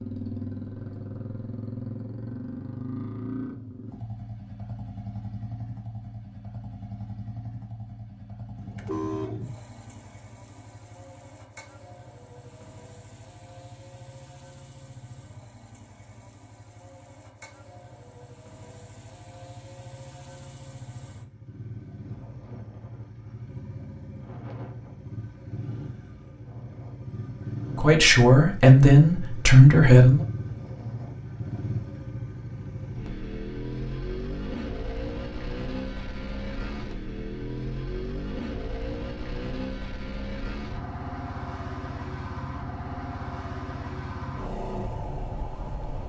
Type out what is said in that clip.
Quite sure, and then turned her head.